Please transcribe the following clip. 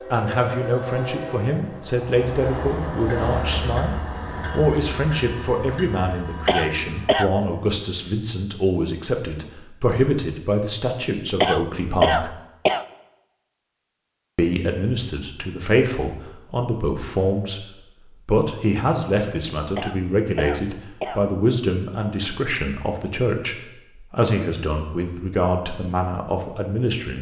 "And have you no friendship for him?" said Lady Delacour, with an arch smile. "Or is friendship for every man in the creation, Juan Augustus Vincent always excepted, prohibited by the statutes of Oakly park?" "Be administered to the faithful under both forms, but he has left this matter to be regulated by the wisdom and discretion of the Church, as he has done with regard to the manner of administering